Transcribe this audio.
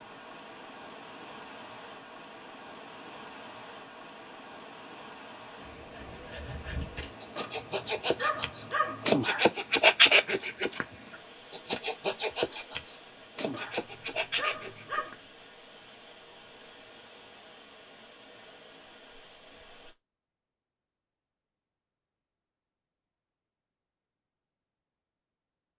(no speech)